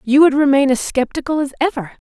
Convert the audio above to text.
you would remain as skeptical as ever.